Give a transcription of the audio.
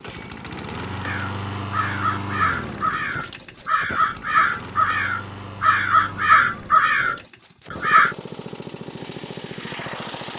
(no speech)